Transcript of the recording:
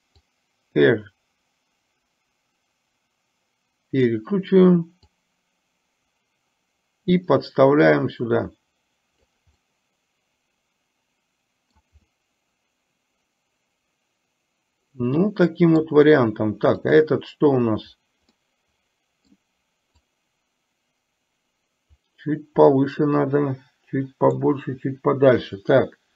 per перекручиваем и подставляем сюда. Ну, таким вот вариантом. Так, а этот что у нас? Чуть повыше надо, чуть побольше, чуть подальше. Так,